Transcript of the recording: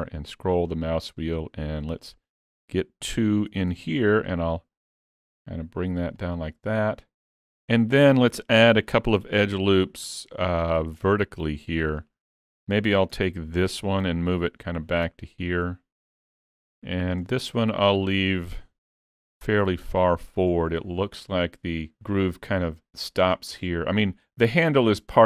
and scroll the mouse wheel, and let's get 2 in here, and I'll kind of bring that down like that. And then let's add a couple of edge loops vertically here. Maybe I'll take this one and move it kind of back to here. And this one I'll leave fairly far forward. It looks like the groove kind of stops here. I mean, the handle is part